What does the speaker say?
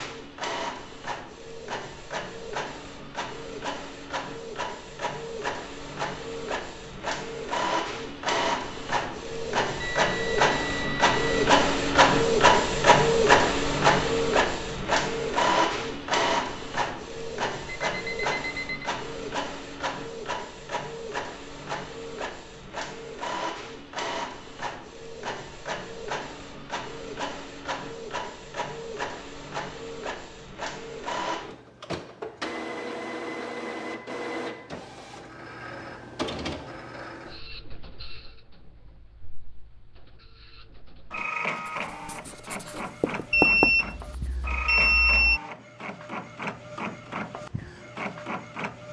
(no speech)